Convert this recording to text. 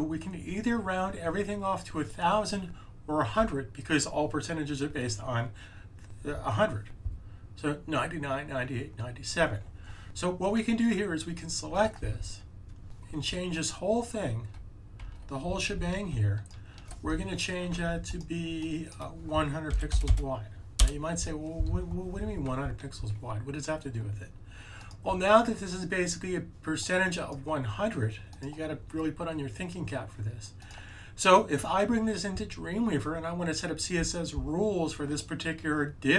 We can either round everything off to 1,000 or 100 because all percentages are based on 100. So 99, 98, 97. So what we can do here is we can select this and change this whole thing, the whole shebang here. We're going to change that to be 100 pixels wide. Now you might say, well, what do you mean 100 pixels wide? What does that have to do with it? Well, now that this is basically a percentage of 100, and you got to really put on your thinking cap for this. So if I bring this into Dreamweaver and I want to set up CSS rules for this particular div